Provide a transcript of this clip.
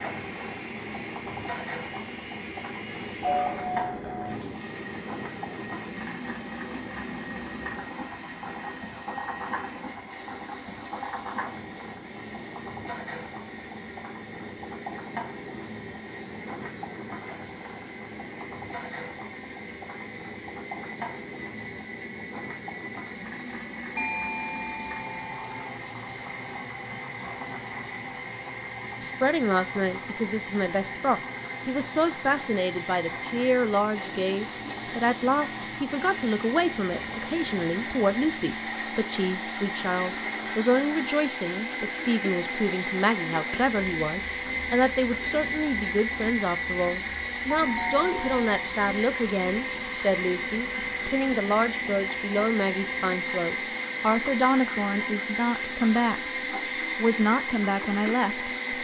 Spreading last night because this is my best frock. He was so fascinated by the clear, large gaze that at last he forgot to look away from it occasionally toward Lucy. But she, sweet child, was only rejoicing that Stephen was proving to Maggie how clever he was, and that they would certainly be good friends after all. "Now don't put on that sad look again," said Lucy, pinning the large brooch below Maggie's fine throat. "Arthur Donnithorne is not come back. Was not come back when I left.